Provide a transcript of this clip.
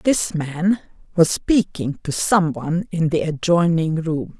This man was speaking to someone in the adjoining room.